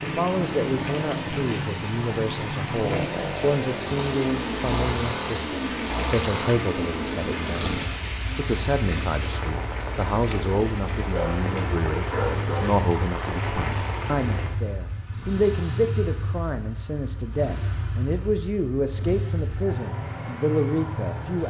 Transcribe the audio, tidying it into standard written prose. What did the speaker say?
It follows that we cannot prove that the universe as a whole forms a single harmonious system, such as Hegel believes that it does. It's a saddening kind of street. The house is old enough to be mean and dreary, but not old enough to be quaint. There, whom they convicted of crime and sentenced to death, and it was you who escaped from the prison in Villarica a few